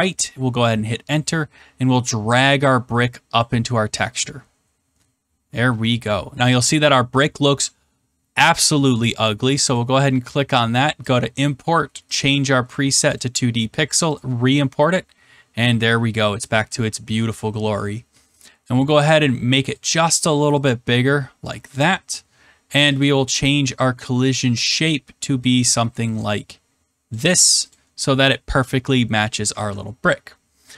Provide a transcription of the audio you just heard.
right. We'll go ahead and hit enter, and we'll drag our brick up into our texture. There we go. Now you'll see that our brick looks absolutely ugly. So we'll go ahead and click on that, go to import, change our preset to 2D pixel, re-import it. And there we go. It's back to its beautiful glory. And we'll go ahead and make it just a little bit bigger like that. And we will change our collision shape to be something like this so that it perfectly matches our little brick.